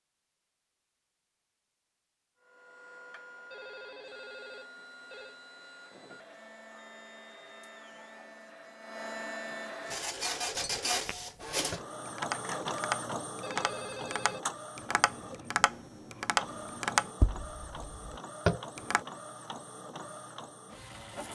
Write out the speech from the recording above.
(no speech)